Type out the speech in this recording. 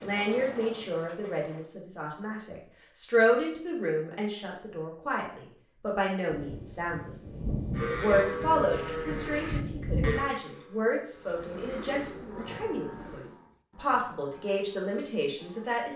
Lanyard made sure of the readiness of his automatic, strode into the room, and shut the door quietly, but by no means soundlessly. Words followed, the strangest he could have imagined, words spoken in a gentle and tremulous voice, possible to gauge the limitations of that